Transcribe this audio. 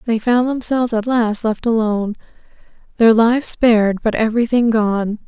They found themselves at last left alone, their lives spared but everything gone.